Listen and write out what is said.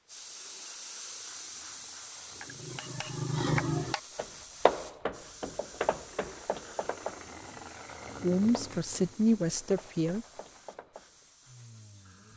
Rooms for Sydney Westerfield